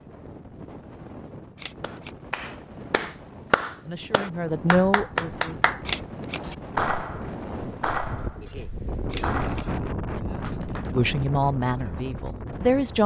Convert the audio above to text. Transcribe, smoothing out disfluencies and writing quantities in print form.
and assuring her that no earthly... wishing him all manner of evil. There is John